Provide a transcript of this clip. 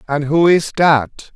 And who is that?